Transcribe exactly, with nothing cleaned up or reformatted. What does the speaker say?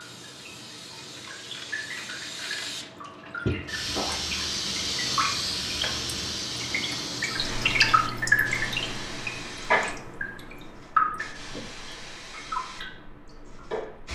(no speech)